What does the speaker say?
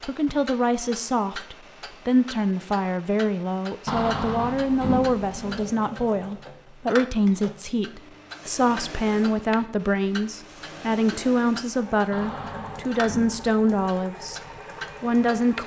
Cook until the rice is soft, then turn the fire very low so that the water in the lower vessel does not boil, but retains its heat. Saucepan without the brains, adding 2 ounces of butter, 2 dozen stoned olives, 1 dozen